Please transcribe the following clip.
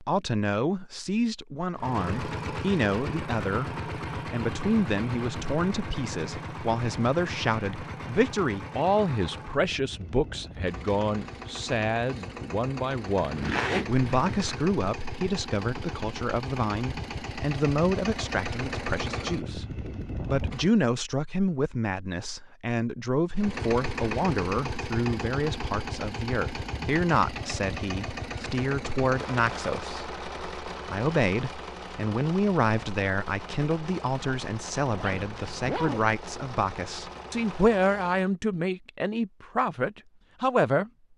Autonoe seized one arm, Ino the other, and between them he was torn to pieces, while his mother shouted, "Victory!" All his precious books had gone sad, one by one. When Bacchus grew up, he discovered the culture of the vine and the mode of extracting its precious juice. But Juno struck him with madness, and drove him forth a wanderer through various parts of the earth. "Fear not," said he, "steer toward Naxos." I obeyed, and when we arrived there, I kindled the altars and celebrated the sacred rites of Bacchus. "See where I am to make any profit. However,